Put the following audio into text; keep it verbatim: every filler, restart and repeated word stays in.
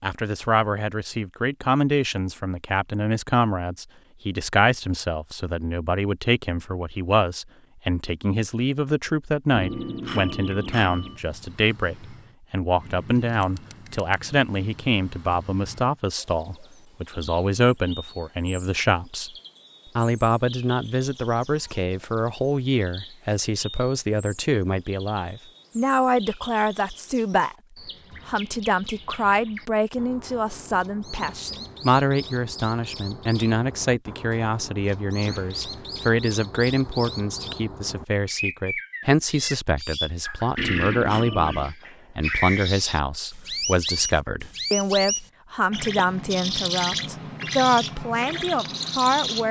After this robber had received great commendations from the captain and his comrades, he disguised himself so that nobody would take him for what he was, and taking his leave of the troop that night, went into the town just at daybreak, and walked up and down till accidentally he came to Baba Mustapha's stall, which was always open before any of the shops. Ali Baba did not visit the robber's cave for a whole year, as he supposed the other two might be alive. "Now I declare that's too bad," Humpty Dumpty cried, breaking into a sudden passion. Moderate your astonishment, and do not excite the curiosity of your neighbors, for it is of great importance to keep this affair secret. Hence he suspected that his plot to murder Ali Baba and plunder his house was discovered. And with Humpty Dumpty interrupted, "There are plenty of hard work